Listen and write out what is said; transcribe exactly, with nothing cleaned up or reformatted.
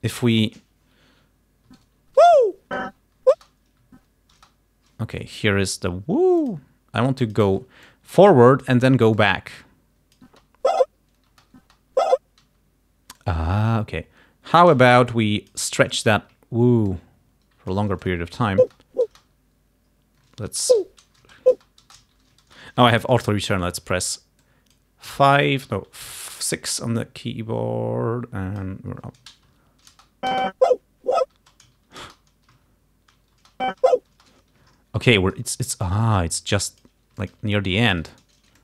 if we... Woo! Woo! Okay, here is the woo. I want to go forward and then go back. Ah, okay. How about we stretch that woo for a longer period of time? Let's... Oh, I have auto return. Let's press five, no, f six on the keyboard, and we're up. Okay, we're it's it's ah, it's just like near the end.